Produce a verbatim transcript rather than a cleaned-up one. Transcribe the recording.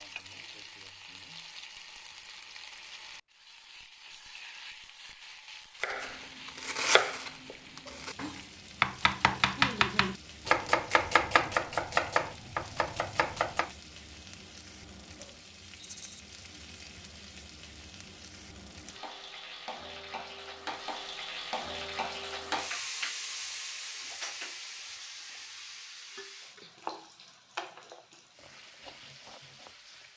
(no speech)